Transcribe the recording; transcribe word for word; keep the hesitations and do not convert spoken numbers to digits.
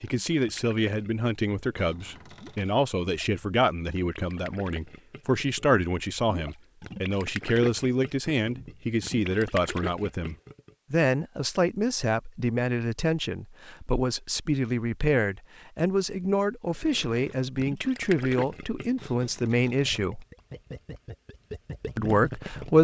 He could see that Sylvia had been hunting with her cubs, and also that she had forgotten that he would come that morning, for she started when she saw him, and though she carelessly licked his hand, he could see that her thoughts were not with him. Then a slight mishap demanded attention, but was speedily repaired, and was ignored officially as being too trivial to influence the main issue. Work was